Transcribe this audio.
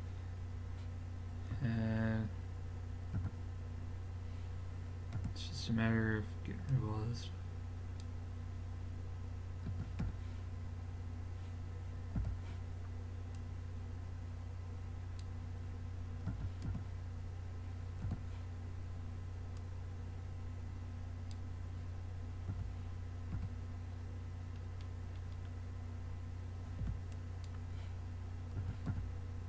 And it's just a matter of getting rid of all this stuff.